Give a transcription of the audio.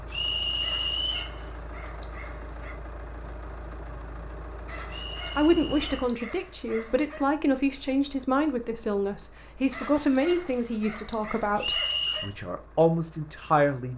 I wouldn't wish to contradict you, but it's like enough he's changed his mind with this illness. He's forgotten many things he used to talk about. Which are almost entirely